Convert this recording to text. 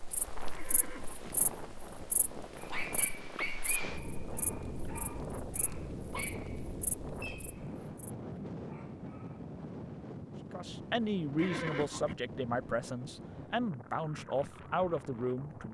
Discuss any reasonable subject in my presence, and bounced off out of the room to